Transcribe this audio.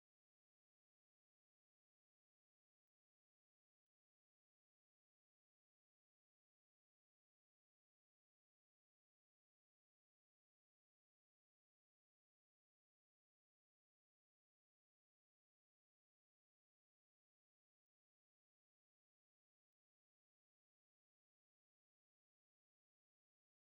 (no speech)